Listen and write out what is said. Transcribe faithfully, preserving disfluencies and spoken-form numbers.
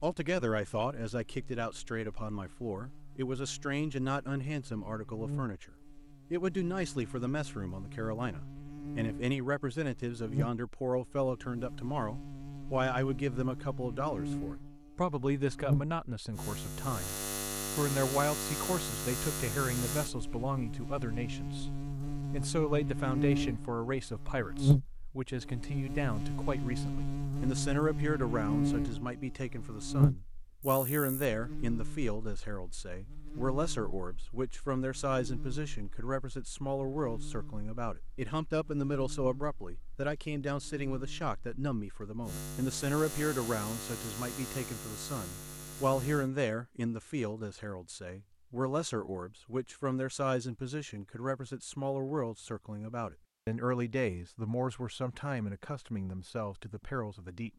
Altogether, I thought, as I kicked it out straight upon my floor, it was a strange and not unhandsome article of furniture. It would do nicely for the mess room on the Carolina, and if any representatives of yonder poor old fellow turned up tomorrow, why, I would give them a couple of dollars for it. Probably this got monotonous in course of time, for in their wild sea courses they took to harrying the vessels belonging to other nations, and so laid the foundation for a race of pirates, which has continued down to quite recently. In the center appeared a round such as might be taken for the sun, while here and there, in the field, as heralds say, were lesser orbs, which from their size and position could represent smaller worlds circling about it. It humped up in the middle so abruptly that I came down sitting with a shock that numbed me for the moment. In the center appeared a round such as might be taken for the sun, while here and there, in the field, as heralds say, were lesser orbs, which from their size and position could represent smaller worlds circling about it. In early days, the Moors were some time in accustoming themselves to the perils of the deep,